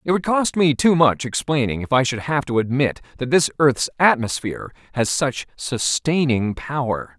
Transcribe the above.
It would cost me too much explaining if I should have to admit that this Earth's atmosphere has such sustaining power.